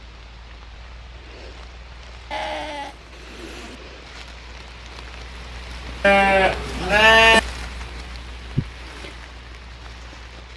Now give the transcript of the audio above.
(no speech)